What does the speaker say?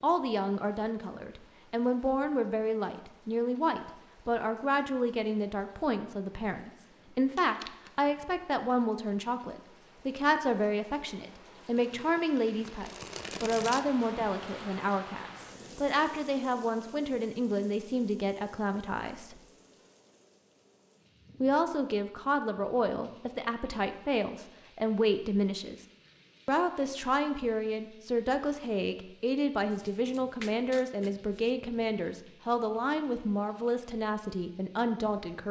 All the young are dun coloured, and when born were very light, nearly white, but are gradually getting the dark points of the parents. In fact, I expect that one will turn chocolate. The cats are very affectionate, and make charming ladies' pets, but are rather more delicate than our cats. But after they have once wintered in England they seem to get acclimatized. We also give cod liver oil if the appetite fails and weight diminishes. Throughout this trying period, Sir Douglas Haig, aided by his divisional commanders and his brigade commanders, held the line with marvelous tenacity and undaunted courage.